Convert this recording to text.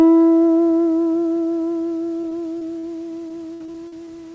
(no speech)